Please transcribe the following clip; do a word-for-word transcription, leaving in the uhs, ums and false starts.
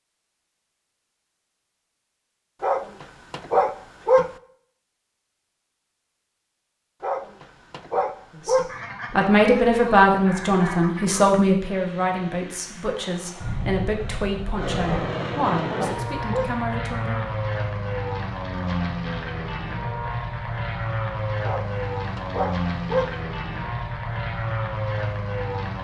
I'd made a bit of a bargain with Jonathan, who sold me a pair of riding boots, butchers, and a big tweed poncho. Why? I was expecting to come over to him.